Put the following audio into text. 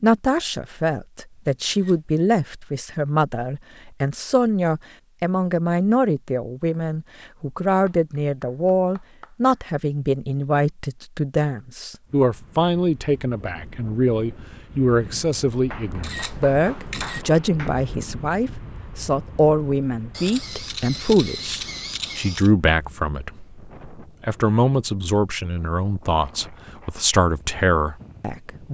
Natasha felt that she would be left with her mother and Sonia among a minority of women who crowded near the wall, not having been invited to dance. You are finally taken aback, and really, you are excessively ignorant. Berg, judging by his wife, thought all women weak and foolish. She drew back from it. After a moment's absorption in her own thoughts, with a start of terror,